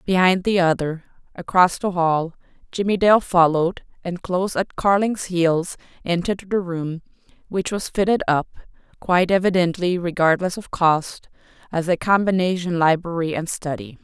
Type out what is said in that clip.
behind the other. Across the hall, Jimmie Dale followed and close at Carling's heels entered the room, which was fitted up, quite evidently regardless of cost, as a combination library and study.